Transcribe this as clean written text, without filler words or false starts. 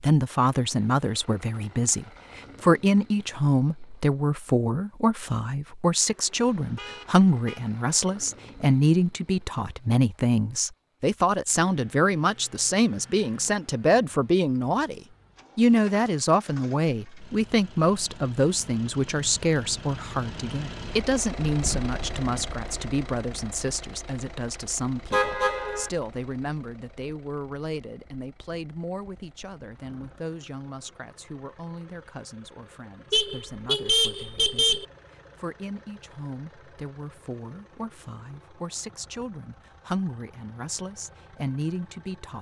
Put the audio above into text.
then the fathers and mothers were very busy, for in each home there were 4 or 5 or 6 children, hungry and restless, and needing to be taught many things. They thought it sounded very much the same as being sent to bed for being naughty. You know, that is often the way we think most of those things which are scarce or hard to get. It doesn't mean so much to muskrats to be brothers and sisters as it does to some people. Still, they remembered that they were related, and they played more with each other than with those young muskrats who were only their cousins or friends. Fathers and mothers were very busy, for in each home there were 4 or 5 or 6 children, hungry and restless, and needing to be taught